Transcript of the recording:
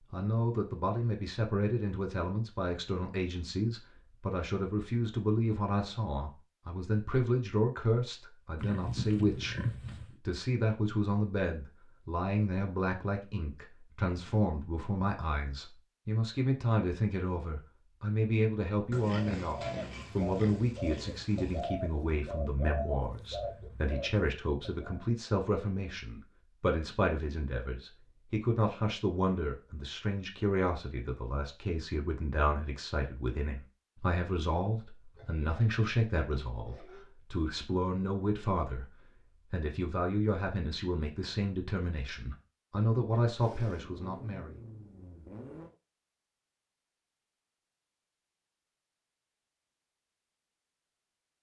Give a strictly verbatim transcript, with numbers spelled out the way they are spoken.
I know that the body may be separated into its elements by external agencies, but I should have refused to believe what I saw. I was then privileged or cursed, I dare not say which, to see that which was on the bed, lying there black like ink, transformed before my eyes. You must give me time to think it over. I may be able to help you, or I may not. For more than a week he had succeeded in keeping away from the memoirs, and he cherished hopes of a complete self-reformation. But in spite of his endeavours, he could not hush the wonder and the strange curiosity that the last case he had written down had excited within him. I have resolved, and nothing shall shake that resolve, to explore no whit farther, and if you value your happiness you will make the same determination. I know that what I saw perish was not Mary.